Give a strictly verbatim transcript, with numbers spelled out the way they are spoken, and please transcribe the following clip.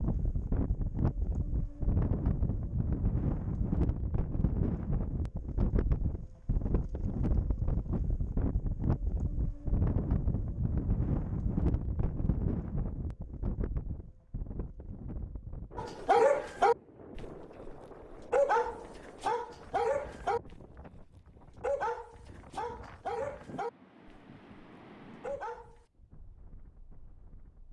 (no speech)